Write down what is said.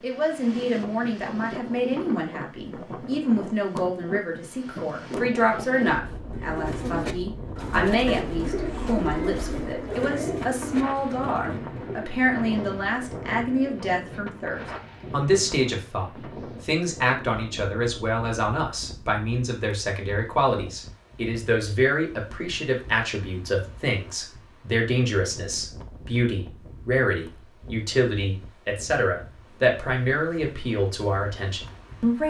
It was indeed a morning that might have made anyone happy, even with no golden river to seek for. 3 drops are enough, at last thought he. I may, at least, cool my lips with it. It was a small dog, apparently in the last agony of death from thirst. On this stage of thought, things act on each other as well as on us by means of their secondary qualities. It is those very appreciative attributes of things, their dangerousness, beauty, rarity, utility, etc., that primarily appeal to our attention.